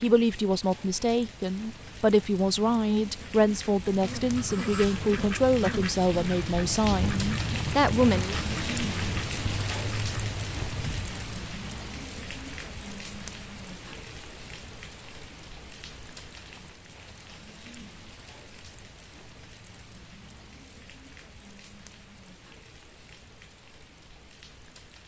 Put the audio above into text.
He believed he was not mistaken. But if he was right, Ransford the next instant regained full control of himself and made no sign. That woman...